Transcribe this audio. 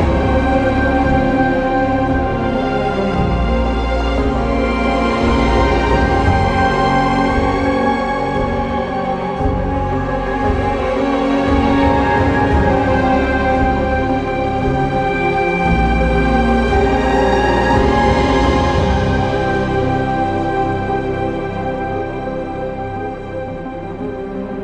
(no speech)